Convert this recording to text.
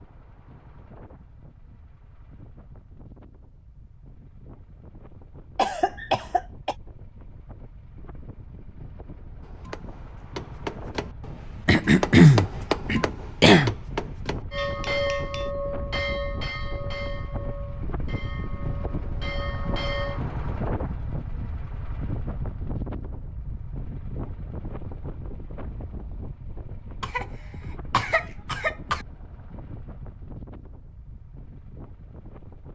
(no speech)